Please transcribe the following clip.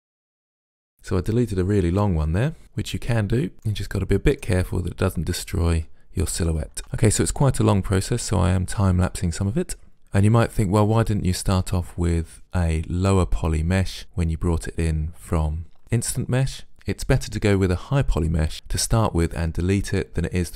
So I deleted a really long one there, which you can do. You just got to be a bit careful that it doesn't destroy your silhouette. Okay, so it's quite a long process, so I am time-lapsing some of it. And you might think, well, why didn't you start off with a lower poly mesh when you brought it in from Instant Mesh? It's better to go with a high poly mesh to start with and delete it than it is